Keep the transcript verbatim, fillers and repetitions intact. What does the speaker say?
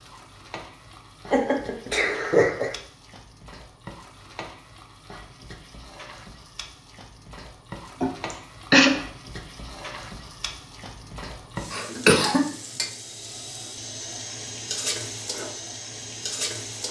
(no speech)